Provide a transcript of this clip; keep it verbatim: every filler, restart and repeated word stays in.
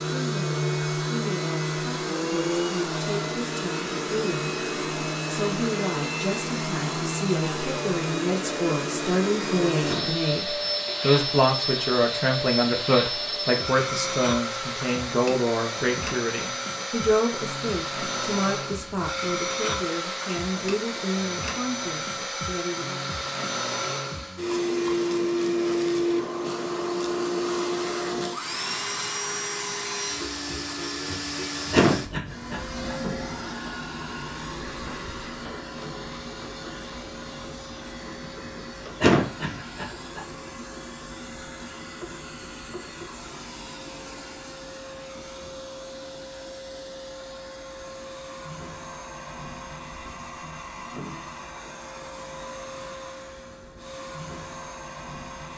Hmm. He will probably take his time to feed, so he arrived just in time to see a whimpering red squirrel starting away at the hay. Those blocks which you are trampling underfoot, like worthless stones, contain gold ore of great purity. He drove a stake to mark the spot where the killdeer hen breeded in the cornfield where we live.